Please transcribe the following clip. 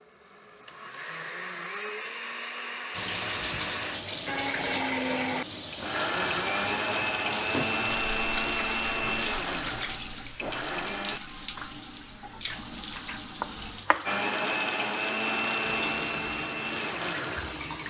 (no speech)